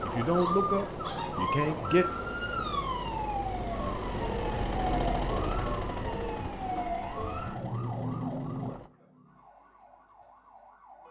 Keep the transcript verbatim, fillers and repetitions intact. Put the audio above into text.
If you don't look up, you can't get.